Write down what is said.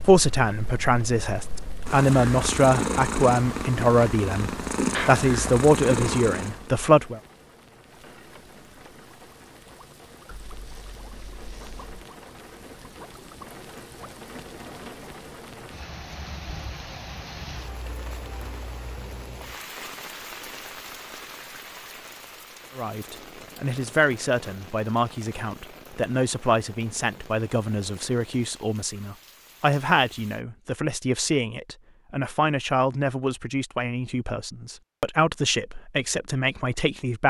Forsitan per transitet, anima nostra aquam intorabilem, that is, the water of his urine, the flood well. Arrived, and it is very certain, by the Marquis's account, that no supplies have been sent by the governors of Syracuse or Messina. I have had, you know, the felicity of seeing it, and a finer child never was produced by any two persons. But out of the ship, except to make my take-leave bow